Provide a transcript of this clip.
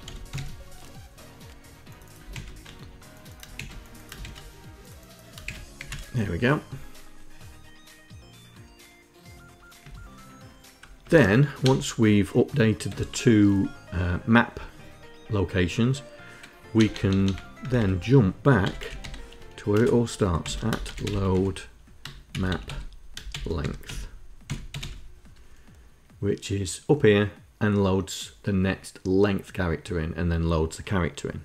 There we go. Then, once we've updated the two map locations, we can then jump back to where it all starts at load map length, which is up here and loads the next length character in and then loads the character in.